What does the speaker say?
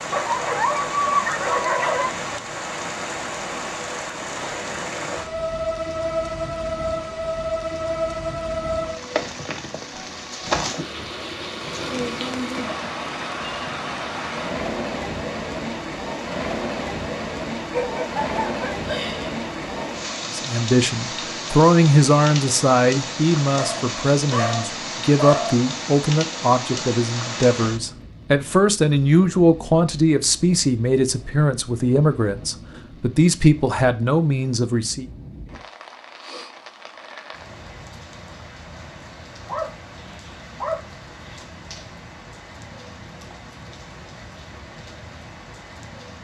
Ambition. Throwing his arms aside, he must, for present ends, give up the ultimate object of his endeavors. At first, an unusual quantity of specie made its appearance with the immigrants, but these people had no means of receipt.